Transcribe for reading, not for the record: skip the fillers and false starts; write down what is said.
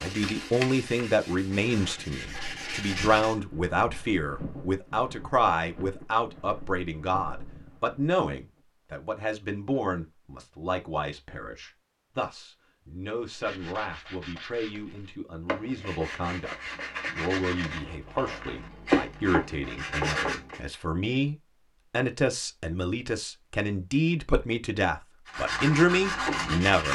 and be the only thing that remains to me, to be drowned without fear, without a cry, without upbraiding God, but knowing that what has been born must likewise perish. Thus, no sudden wrath will betray you into unreasonable conduct, nor will you behave harshly by irritating another. As for me, Anytus and Meletus can indeed put me to death, but injure me? Never.